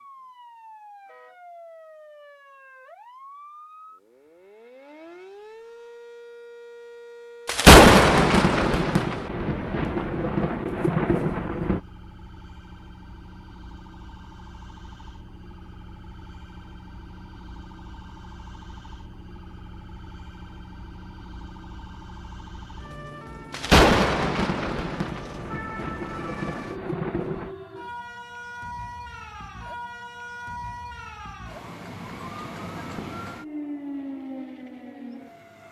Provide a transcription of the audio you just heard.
(no speech)